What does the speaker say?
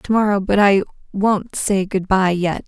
tomorrow, but I won't say goodbye yet.